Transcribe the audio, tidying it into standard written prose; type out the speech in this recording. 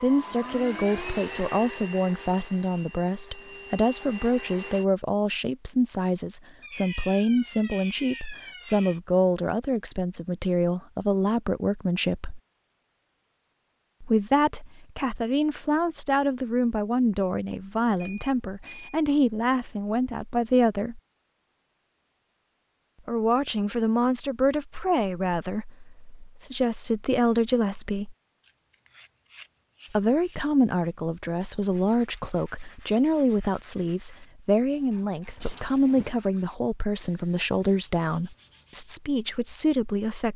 Thin circular gold plates were also worn fastened on the breast, and as for brooches, they were of all shapes and sizes, some plain, simple, and cheap, some of gold or other expensive material of elaborate workmanship. With that, Catherine flounced out of the room by one door in a violent temper, and he, laughing, went out by the other. "Or watching for the monster bird of prey, rather," suggested the elder Gillespie. A very common article of dress was a large cloak, generally without sleeves, varying in length, but commonly covering the whole person from the shoulders down. Speech which suitably affected